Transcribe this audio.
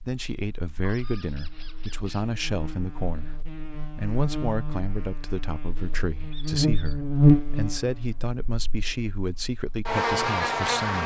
Then she ate a very good dinner, which was on a shelf in the corner, and once more clambered up to the top of her tree, to see her, and said he thought it must be she who had secretly kept his house for so many